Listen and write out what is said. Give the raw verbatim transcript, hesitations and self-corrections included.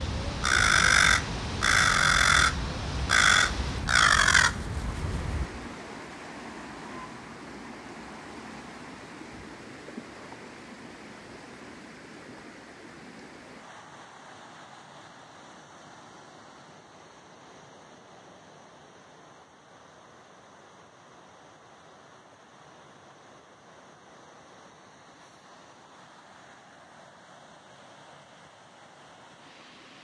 (no speech)